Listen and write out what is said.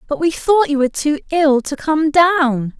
but we thought you were too ill to come down.